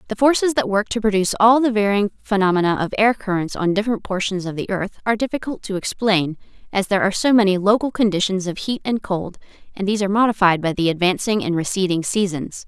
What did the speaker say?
The forces that work to produce all the varying phenomena of air currents on different portions of the Earth are difficult to explain, as there are so many local conditions of heat and cold, and these are modified by the advancing and receding seasons.